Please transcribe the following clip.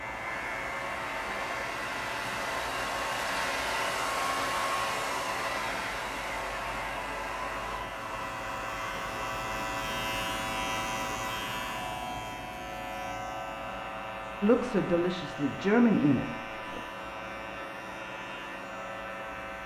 Looks so deliciously German, Enid.